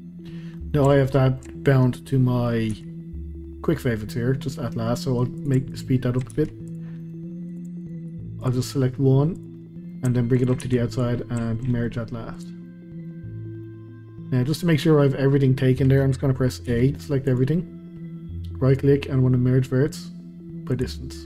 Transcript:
Now I have that bound to my quick favorites here, just at last, so I'll speed that up a bit. I'll just select one and then bring it up to the outside and merge at last. Now just to make sure I have everything taken there, I'm just going to press A to select everything. Right click and I want to merge verts by distance.